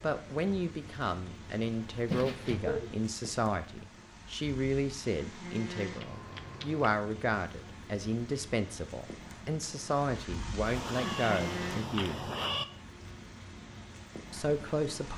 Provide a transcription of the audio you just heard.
But when you become an integral figure in society, she really said integral, you are regarded as indispensable, and society won't let go of you. So close upon